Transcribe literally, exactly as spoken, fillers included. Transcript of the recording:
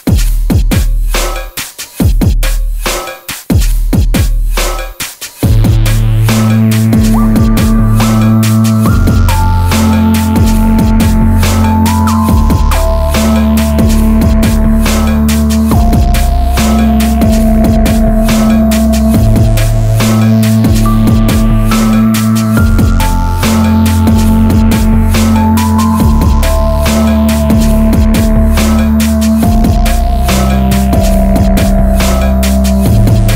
(no speech)